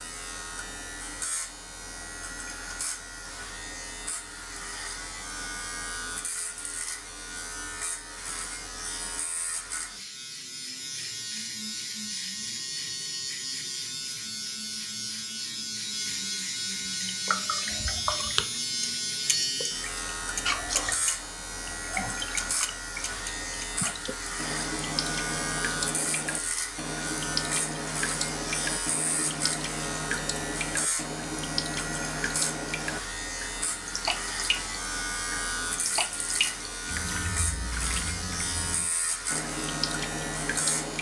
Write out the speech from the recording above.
(no speech)